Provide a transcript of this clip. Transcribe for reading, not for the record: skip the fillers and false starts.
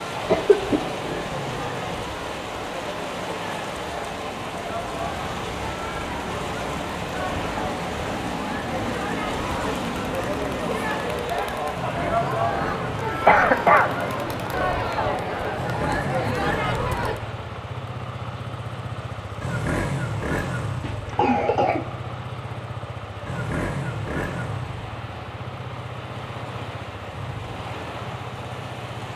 (no speech)